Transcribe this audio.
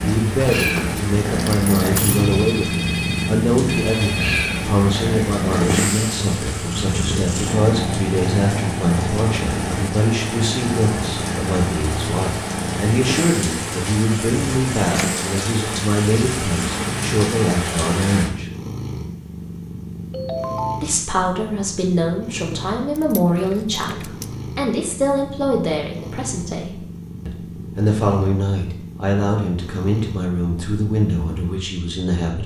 leave bed, make up my mind to run away with me. A note to everything, promising that my honesty meant something from such a step because 3 days after my departure, everybody should receive notice of my being his wife. And he assured me that he would bring me back to my native place shortly after our marriage. This powder has been known from time immemorial in China, and is still employed there in the present day. And the following night, I allowed him to come into my room through the window under which he was in the habit